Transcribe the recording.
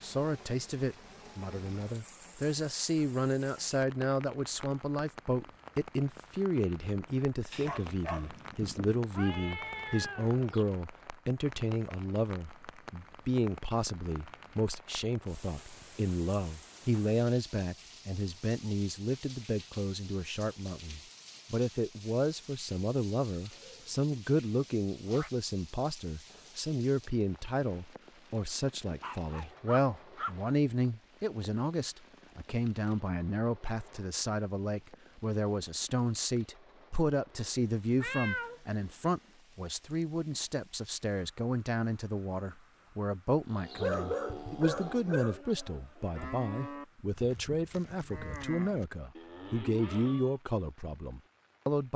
Saw a taste of it, muttered another. There's a sea running outside now that would swamp a lifeboat. It infuriated him even to think of Vivi, his little Vivi, his own girl, entertaining a lover, being possibly, most shameful thought, in love. He lay on his back, and his bent knees lifted the bedclothes into a sharp mountain. But if it was for some other lover, some good-looking, worthless impostor, some European title, or such-like folly. Well, one evening, it was in August, I came down by a narrow path to the side of a lake where there was a stone seat put up to see the view from, and in front was 3 wooden steps of stairs going down into the water, where a boat might come in. It was the good men of Bristol, by the by, with their trade from Africa to America, who gave you your color problem, followed by